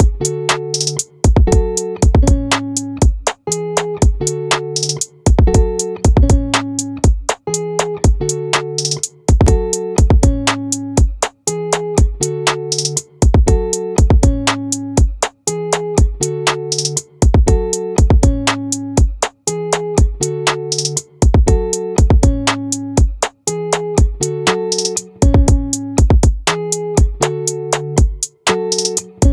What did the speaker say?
(no speech)